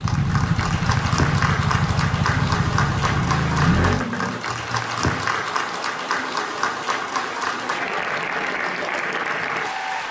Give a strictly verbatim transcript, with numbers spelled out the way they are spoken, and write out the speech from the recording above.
(no speech)